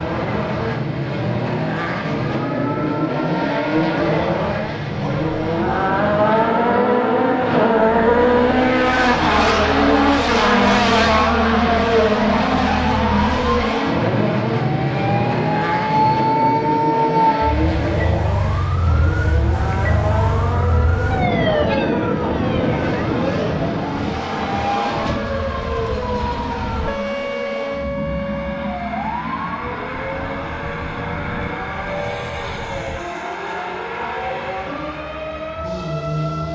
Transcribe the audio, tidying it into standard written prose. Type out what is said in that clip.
(no speech)